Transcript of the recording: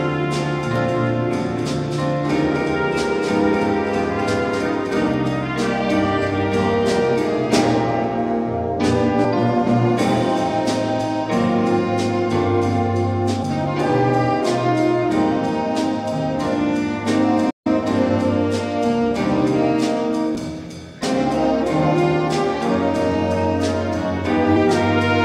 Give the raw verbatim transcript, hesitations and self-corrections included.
(no speech)